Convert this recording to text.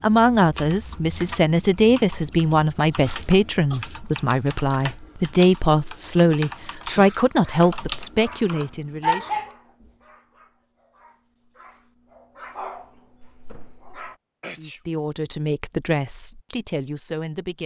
"Among others, Mrs. Senator Davis has been one of my best patrons," was my reply. The day passed slowly, for I could not help but speculate in relation. The order to make the dress. Did he tell you so in the beginning?